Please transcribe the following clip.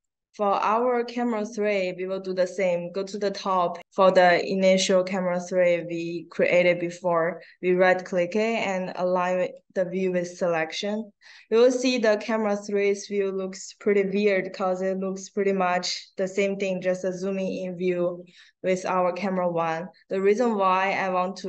For our camera 3, we will do the same. Go to the top. For the initial camera 3 we created before, we right-click it and align the view with selection. You will see the camera 3's view looks pretty weird because it looks pretty much the same thing, just a zooming in view with our camera 1. The reason why I want to